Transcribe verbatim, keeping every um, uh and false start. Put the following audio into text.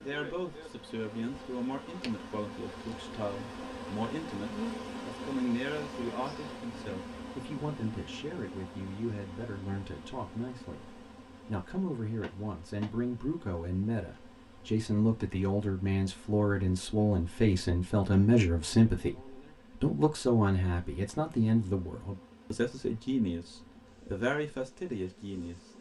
They are both subservient to a more intimate quality of Glückstahl. More intimate, of coming nearer to the artist himself. If you want them to share it with you, you had better learn to talk nicely. Now come over here at once and bring Bruco and Meta. Jason looked at the older man's florid and swollen face and felt a measure of sympathy. Don't look so unhappy. It's not the end of the world. Possesses a genius, a very fastidious genius,